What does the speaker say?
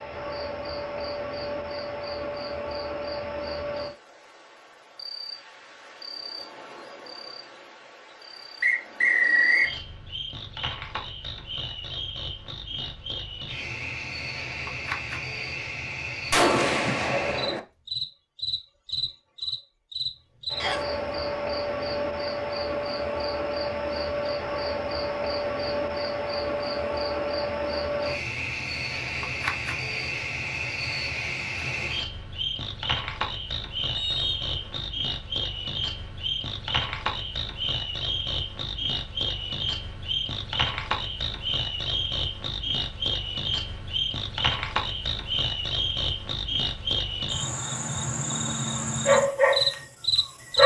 (no speech)